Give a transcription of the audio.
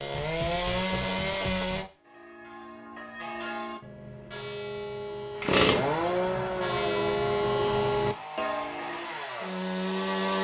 (no speech)